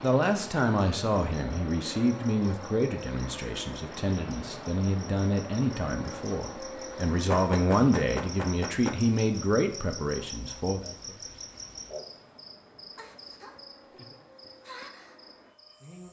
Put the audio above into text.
The last time I saw him, he received me with greater demonstrations of tenderness than he had done at any time before, and resolving one day to give me a treat, he made great preparations for that purpose.